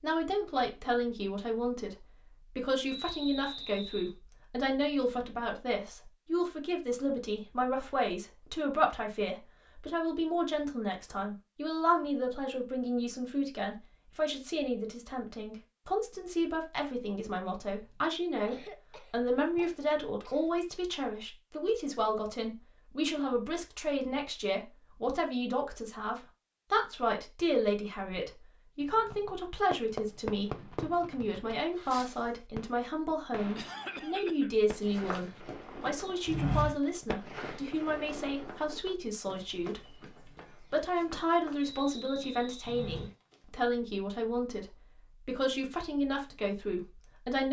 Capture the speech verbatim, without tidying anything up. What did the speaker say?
Now I don't like telling you what I wanted, because you've fretting enough to go through, and I know you'll fret about this. You will forgive this liberty, my rough ways, too abrupt I fear, but I will be more gentle next time. You will allow me the pleasure of bringing you some fruit again, if I should see any that is tempting. Constancy above everything is my motto, as you know, and the memory of the dead ought always to be cherished. The wheat is well got in. We shall have a brisk trade next year, whatever you doctors have. That's right, dear Lady Harriet. You can't think what a pleasure it is to me to welcome you at my own fireside into my humble home. No, you dear silly woman. My solitude requires a listener, to whom I may say, how sweet is solitude. But I am tired of the responsibility of entertaining, telling you what I wanted, because you've fretting enough to go through, and I know